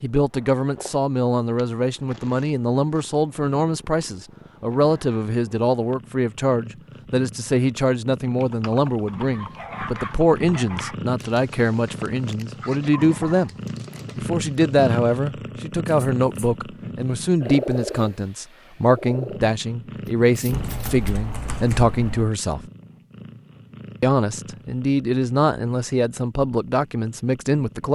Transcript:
He built a government sawmill on the reservation with the money, and the lumber sold for enormous prices. A relative of his did all the work free of charge. That is to say, he charged nothing more than the lumber would bring. But the poor Injuns, not that I care much for Injuns, what did he do for them? Before she did that, however, she took out her notebook and was soon deep in its contents, marking, dashing, erasing, figuring, and talking to herself. To be honest, indeed, it is not unless he had some public documents mixed in with the